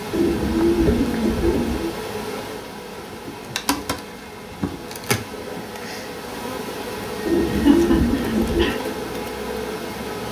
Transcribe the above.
(no speech)